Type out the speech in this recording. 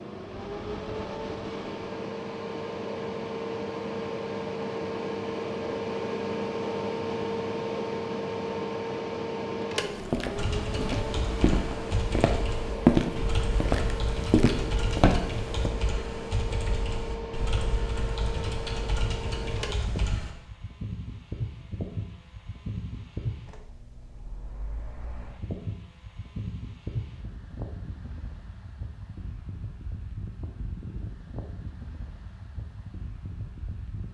(no speech)